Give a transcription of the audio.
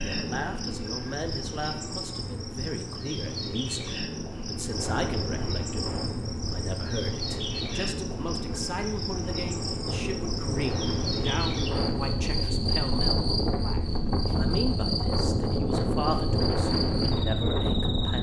He laughed as the old man. His laugh must have been very clear and musical, but since I can recollect it all, I never heard it. Just at the most exciting point of the game, the ship would careen down the road, white checkers pell-mell on the black. I mean by this that he was a father to us, and never a companion.